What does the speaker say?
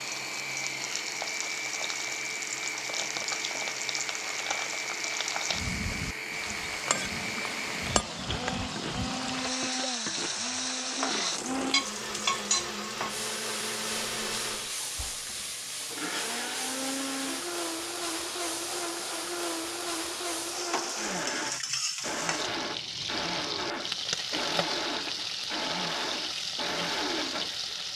(no speech)